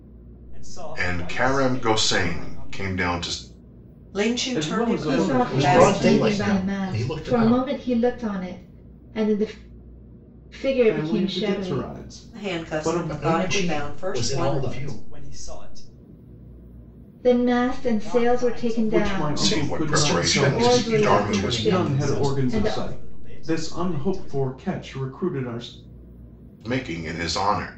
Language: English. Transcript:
And Karam Gosain came down to... Lane Chu turned it over. He looked for a moment he looked on it, and then the figure became shadowy. The handcuffs were methodically bound. First one when he saw it. Then mast and sails were taken down. See what preparation Darwin was young had organs of sight. This unhoped-for catch recruited our... making in his honor.